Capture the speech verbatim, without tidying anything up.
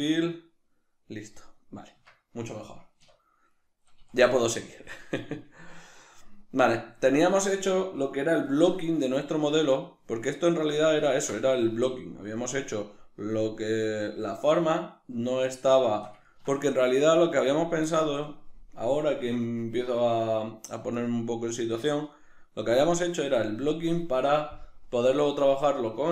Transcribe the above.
Listo. Vale. Mucho mejor. Ya puedo seguir. Vale. Teníamos hecho lo que era el blocking de nuestro modelo, porque esto en realidad era eso, era el blocking. Habíamos hecho lo que la forma no estaba, porque en realidad lo que habíamos pensado, ahora que empiezo a, a ponerme un poco en situación, lo que habíamos hecho era el blocking para poder luego trabajarlo con